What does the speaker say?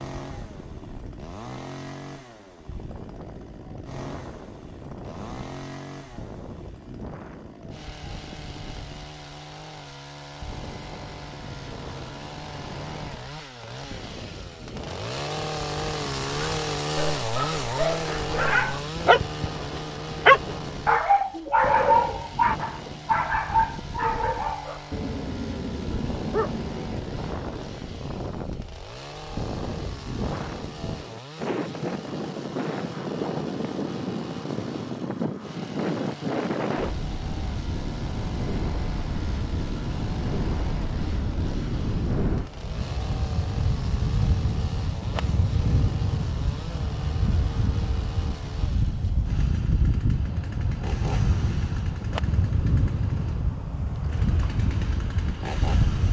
(no speech)